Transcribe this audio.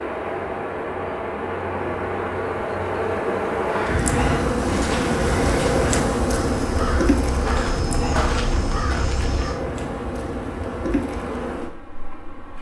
(no speech)